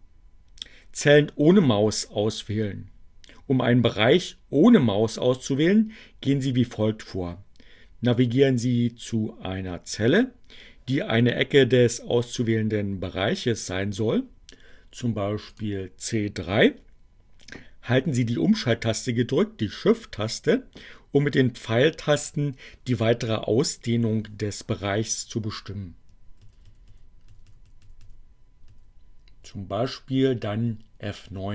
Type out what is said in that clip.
Zellen ohne Maus auswählen. Um einen Bereich ohne Maus auszuwählen, gehen Sie wie folgt vor. Navigieren Sie zu einer Zelle, die eine Ecke des auszuwählenden Bereiches sein soll, zum Beispiel C3. Halten Sie die Umschalttaste gedrückt, die Shift-Taste, um mit den Pfeiltasten die weitere Ausdehnung des Bereichs zu bestimmen. Zum Beispiel dann F9.